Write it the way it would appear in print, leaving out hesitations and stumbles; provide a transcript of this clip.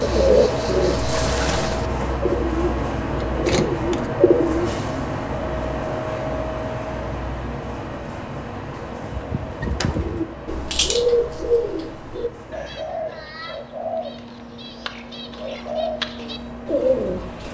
(no speech)